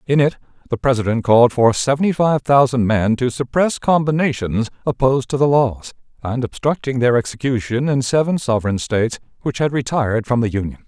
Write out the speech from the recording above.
In it, the president called for 75,000 men to suppress combinations opposed to the laws and obstructing their execution in 7 sovereign states which had retired from the Union.